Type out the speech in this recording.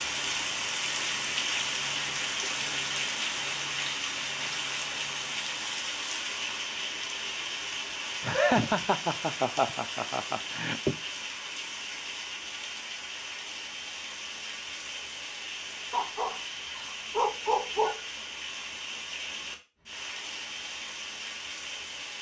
(no speech)